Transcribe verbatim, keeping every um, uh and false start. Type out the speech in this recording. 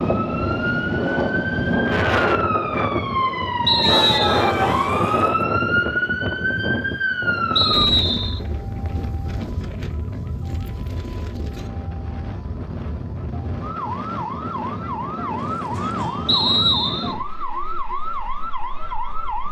(no speech)